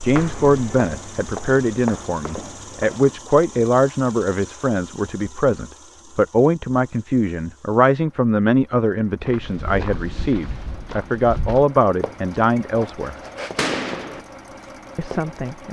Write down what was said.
James Gordon Bennett had prepared a dinner for me, at which quite a large number of his friends were to be present, but owing to my confusion, arising from the many other invitations I had received, I forgot all about it and dined elsewhere. Something.